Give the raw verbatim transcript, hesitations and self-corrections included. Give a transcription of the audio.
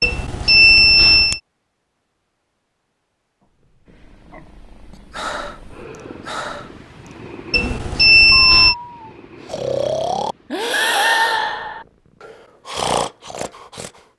(no speech)